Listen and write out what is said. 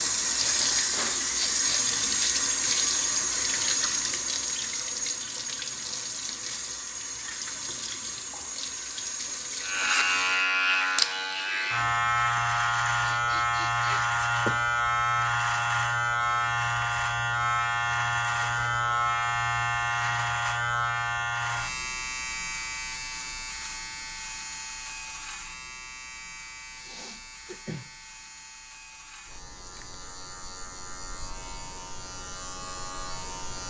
(no speech)